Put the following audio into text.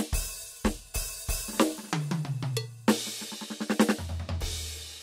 (no speech)